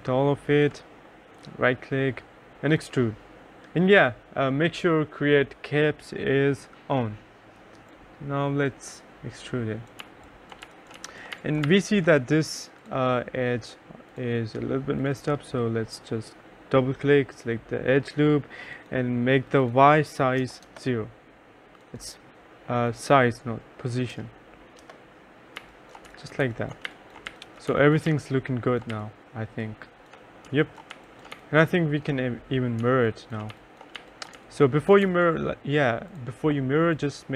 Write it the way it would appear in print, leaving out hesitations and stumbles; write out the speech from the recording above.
all of it, right click and extrude. And yeah, make sure create caps is on. Now let's extrude it, and we see that this edge is a little bit messed up, so let's just double click, select the edge loop and make the Y size 0. It's size, not position, just like that. So everything's looking good now, I think. Yep. And I think we can even mirror it now. So before you mirror, just